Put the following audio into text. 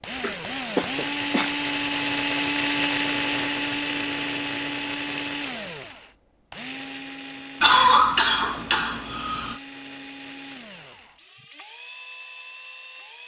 (no speech)